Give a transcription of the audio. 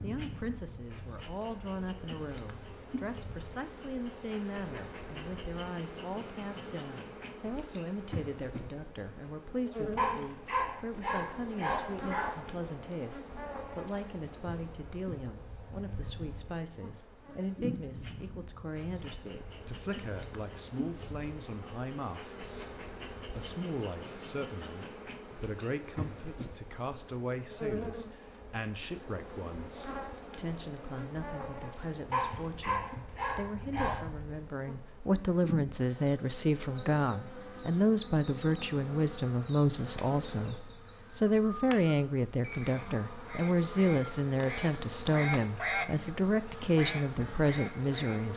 The young princesses were all drawn up in a row, dressed precisely in the same manner, and with their eyes all cast down. They also imitated their conductor, and were pleased with the food, for it was like honey in sweetness and pleasant taste, but like in its body to bdellium, one of the sweet spices, and in bigness equal to coriander seed. To flicker like small flames on high masts, a small light, certainly, but a great comfort to cast-away sailors and shipwrecked ones. Attention upon nothing but their present misfortunes. They were hindered from remembering what deliverances they had received from God, and those by the virtue and wisdom of Moses also. So they were very angry at their conductor, and were zealous in their attempt to stone him, as the direct occasion of their present miseries.